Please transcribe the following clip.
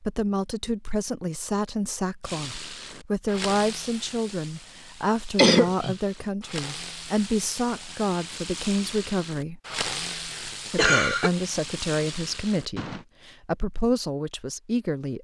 But the multitude presently sat in sackcloth, with their wives and children, after the law of their country, and besought God for the king's recovery. And the secretary of his committee, a proposal which was eagerly